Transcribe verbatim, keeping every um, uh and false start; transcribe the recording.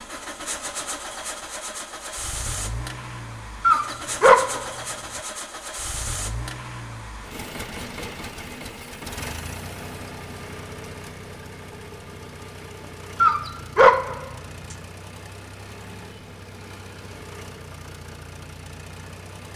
(no speech)